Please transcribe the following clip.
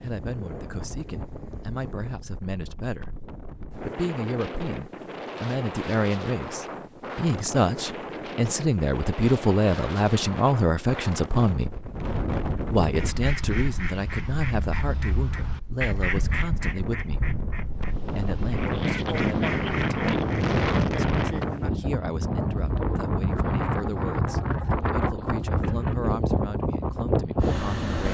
had I been one of the Kosekin, I might perhaps have managed better; but being a European, a man of the Aryan race, being such, and sitting there with the beautiful Layelah lavishing all her affections upon me, why, it stands to reason that I could not have the heart to wound her. Layelah was constantly with me, and at length here I was interrupted without waiting for any further words. The beautiful creature flung her arms around me and clung to me with a mocking,